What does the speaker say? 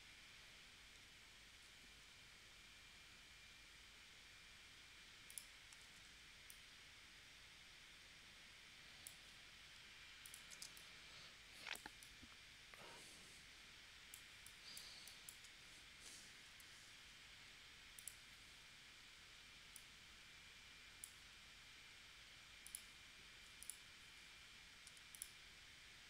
(no speech)